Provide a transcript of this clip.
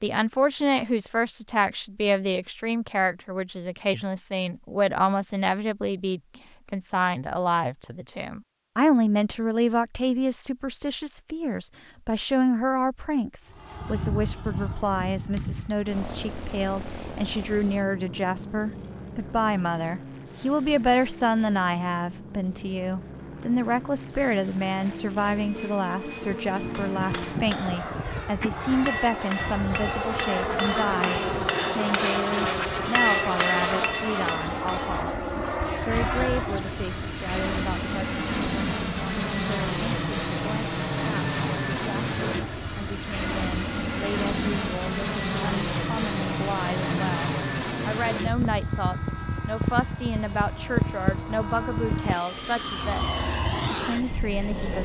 The unfortunate whose first attack should be of the extreme character which is occasionally seen would almost inevitably be consigned alive to the tomb. I only meant to relieve Octavia's superstitious fears by showing her our pranks," was the whispered reply as Mrs. Snowdon's cheek paled and she drew nearer to Jasper. "Good-bye, mother. He will be a better son than I have been to you." Then the reckless spirit of the man surviving to the last, Sir Jasper laughed faintly as he seemed to beckon some invisible shape, and died, saying gaily, "Now, Father Abbot, lead on, I'll follow." Very grave were the faces gathered about the mother's tomb, and there were innocent glances cast towards Jasper as he came in, late as usual, looking uncommonly blithe and well. I read no night thoughts, no fustian about churchyards, no bugaboo tales such as this, between the tree and the heap of